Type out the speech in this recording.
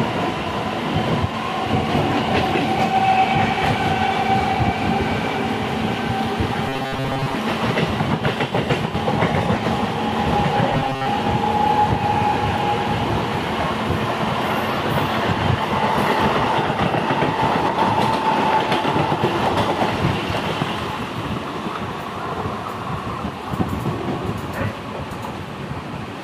(no speech)